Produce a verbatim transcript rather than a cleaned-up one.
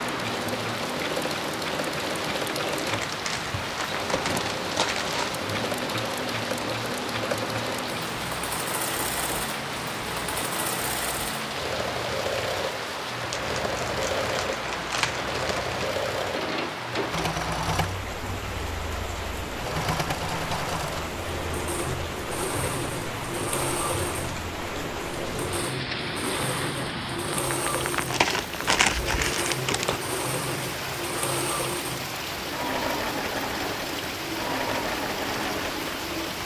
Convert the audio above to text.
(no speech)